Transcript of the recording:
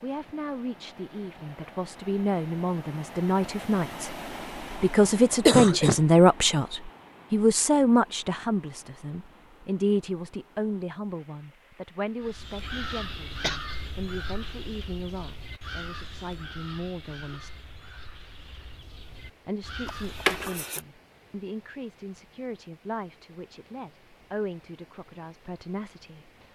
We have now reached the evening that was to be known among them as the Night of Nights, because of its adventures and their upshot. He was so much the humblest of them, indeed he was the only humble one, that Wendy was specially gentle with him. When the eventful evening arrived, there was excitement in more than one and the streets in its vicinity, and the increased insecurity of life to which it led, owing to the crocodile's pertinacity,